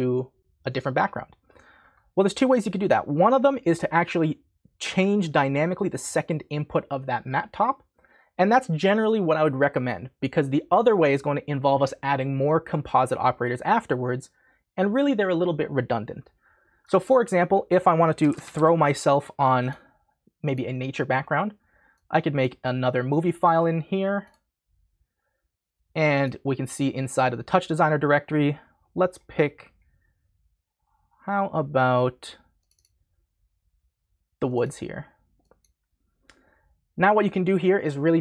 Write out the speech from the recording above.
to a different background? Well, there's two ways you could do that. One of them is to actually change dynamically the second input of that matte top. And that's generally what I would recommend, because the other way is going to involve us adding more composite operators afterwards, and really they're a little bit redundant. So for example, if I wanted to throw myself on maybe a nature background, I could make another movie file in here, and we can see inside of the Touch Designer directory, let's pick, how about the woods here? Now what you can do here is really